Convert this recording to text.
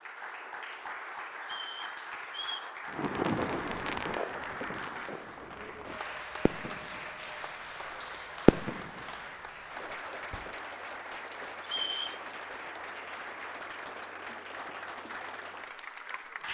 (no speech)